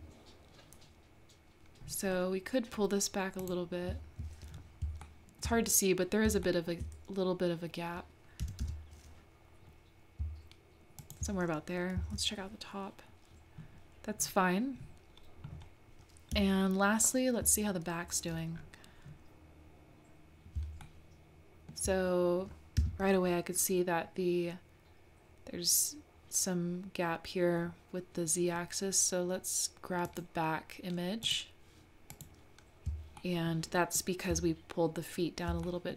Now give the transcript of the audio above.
So we could pull this back a little bit. It's hard to see, but there is a little bit of a gap. Somewhere about there. Let's check out the top. That's fine. And lastly, let's see how the back's doing. So right away I could see that there's some gap here with the z-axis. So let's grab the back image. And that's because we pulled the feet down a little bit